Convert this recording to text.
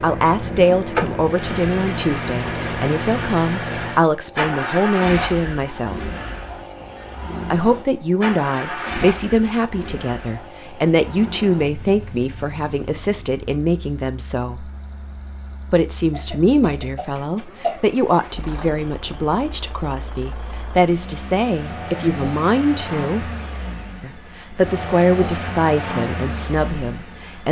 I'll ask Dale to come over to dinner on Tuesday, and if he'll come, I'll explain the whole matter to him myself. I hope that you and I may see them happy together, and that you too may thank me for having assisted in making them so. But it seems to me, my dear fellow, that you ought to be very much obliged to Crosbie, that is to say, if you've a mind to, that the squire would despise him and snub him,